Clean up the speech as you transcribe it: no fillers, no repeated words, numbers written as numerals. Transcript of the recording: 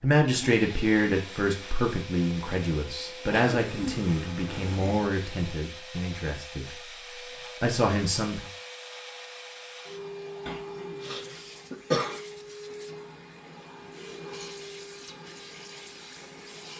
The magistrate appeared at first perfectly incredulous, but as I continued he became more attentive and interested. I saw him sometimes